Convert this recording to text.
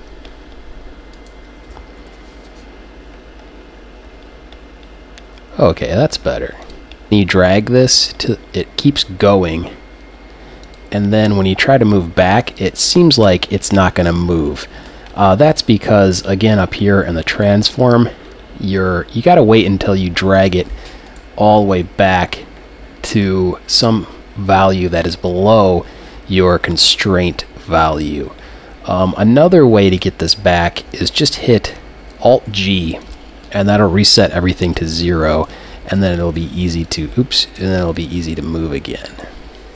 Okay, that's better. You drag this to, it keeps going, and then when you try to move back, it seems like it's not going to move. That's because, again, up here in the transform, you got to wait until you drag it all the way back to some value that is below your constraint value. Another way to get this back is just hit Alt-G, and that'll reset everything to 0, and then it'll be easy to, and then it'll be easy to move again.